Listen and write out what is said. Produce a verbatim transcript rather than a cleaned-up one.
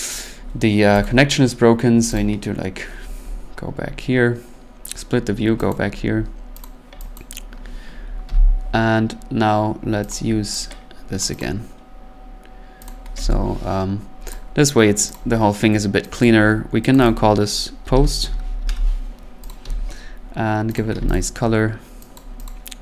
the uh, connection is broken, so I need to like go back here, split the view, go back here. And now let's use this again. So um, this way it's the whole thing is a bit cleaner. We can now call this post and give it a nice color.